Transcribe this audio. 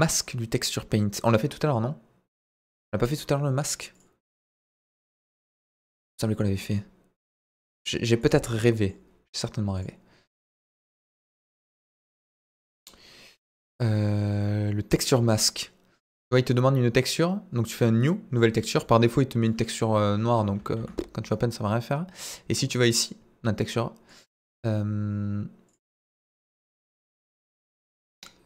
Masque du texture paint. On l'a fait tout à l'heure, non? On l'a pas fait tout à l'heure le masque? Il me semblait qu'on l'avait fait. J'ai peut-être rêvé. J'ai certainement rêvé. Le texture masque. Tu vois, il te demande une texture, donc tu fais un new, nouvelle texture. Par défaut, il te met une texture noire, donc quand tu vas peindre, ça va rien faire. Et si tu vas ici, dans la texture,